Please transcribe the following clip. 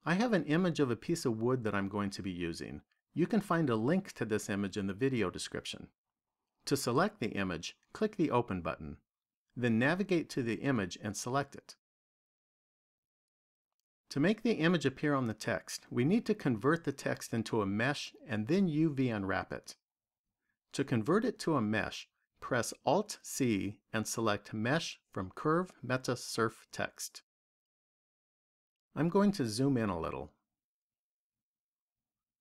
I have an image of a piece of wood that I'm going to be using. You can find a link to this image in the video description. To select the image, click the Open button. Then navigate to the image and select it. To make the image appear on the text, we need to convert the text into a mesh and then UV unwrap it. To convert it to a mesh, press Alt-C and select Mesh from Curve Meta Surf Text. I'm going to zoom in a little.